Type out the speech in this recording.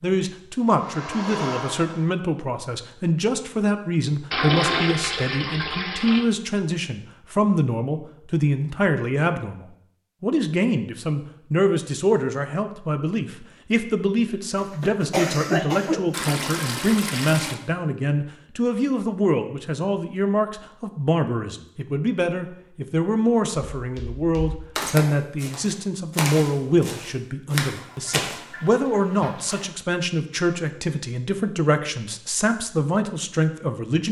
There is too much or too little of a certain mental process, and just for that reason there must be a steady and continuous transition from the normal to the entirely abnormal. What is gained if some nervous disorders are helped by belief? If the belief itself devastates our intellectual culture and brings the masses down again to a view of the world which has all the earmarks of barbarism? It would be better if there were more suffering in the world than that the existence of the moral will should be undermined. Whether or not such expansion of church activity in different directions saps the vital strength of religion